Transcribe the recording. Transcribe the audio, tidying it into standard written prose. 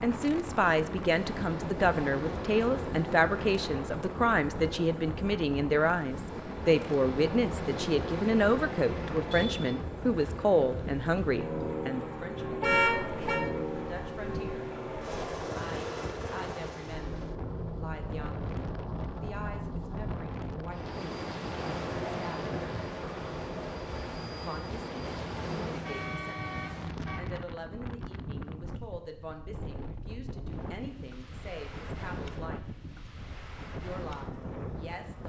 And soon spies began to come to the governor with tales and fabrications of the crimes that she had been committing in their eyes. They bore witness that she had given an overcoat to a Frenchman who was cold and hungry, and the Frenchman to the Dutch frontier. I don't remember, lied the envoy. The eyes of his memory were white faced and scowling. Von Bissing finally gave the sentence, and at 11 in the evening he was told that Von Bissing refused to do anything to save Miss Cavell's life. Your lie. Yes, the